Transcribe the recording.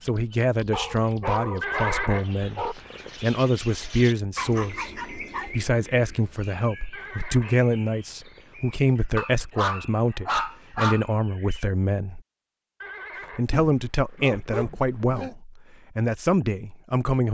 So he gathered a strong body of crossbow men, and others with spears and swords, besides asking for the help of 2 gallant knights who came with their esquires mounted and in armor with their men. And tell him to tell Aunt that I'm quite well, and that someday I'm coming